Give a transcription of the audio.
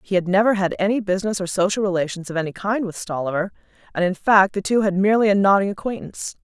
He had never had any business or social relations of any kind with Stolliver, and in fact the two had merely a nodding acquaintance.